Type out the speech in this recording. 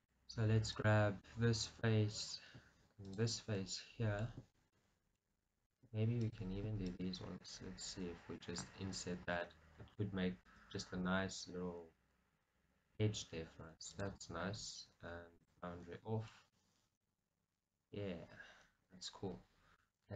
So let's grab this face and this face here. Maybe we can even do these ones. Let's see if we just insert that. It could make just a nice little edge there for us. That's nice. And boundary off. Yeah, that's cool.